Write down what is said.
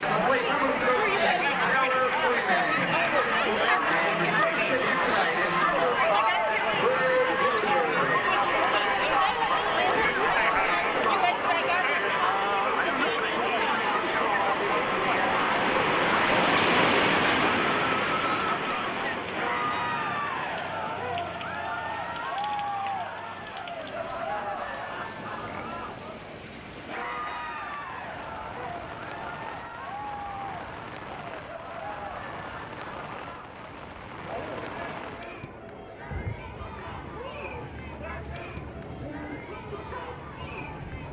(no speech)